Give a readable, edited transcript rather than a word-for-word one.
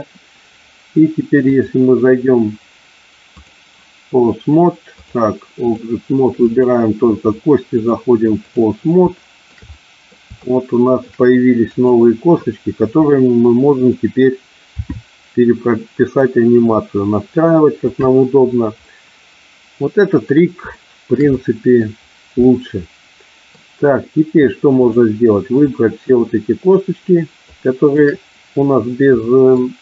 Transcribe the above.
И теперь, если мы зайдем в Force Mode, так, Object Mode выбираем только кости, заходим в Force Mode. Вот у нас появились новые косточки, которыми мы можем теперь переписать анимацию, настраивать, как нам удобно. Вот этот трик, в принципе, лучше. Так, теперь что можно сделать? Выбрать все вот эти косточки, которые у нас без